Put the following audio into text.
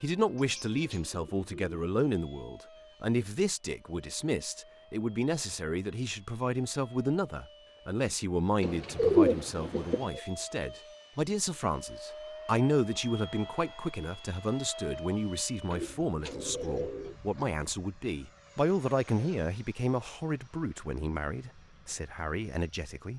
He did not wish to leave himself altogether alone in the world, and if this Dick were dismissed, it would be necessary that he should provide himself with another, unless he were minded to provide himself with a wife instead. My dear Sir Francis, I know that you will have been quite quick enough to have understood when you received my former little scrawl what my answer would be. By all that I can hear, he became a horrid brute when he married, said Harry energetically.